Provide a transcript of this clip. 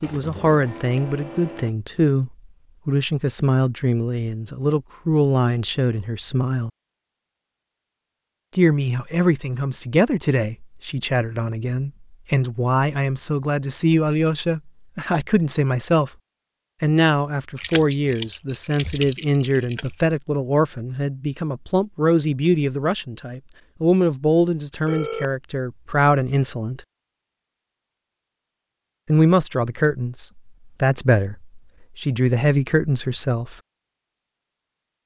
It was a horrid thing, but a good thing, too. Grushenka smiled dreamily, and a little cruel line showed in her smile. "Dear me, how everything comes together today!" she chattered on again. "And why I am so glad to see you, Alyosha, I couldn't say myself." And now, after 4 years, the sensitive, injured, and pathetic little orphan had become a plump, rosy beauty of the Russian type, a woman of bold and determined character, proud and insolent. "And we must draw the curtains." "That's better." She drew the heavy curtains herself.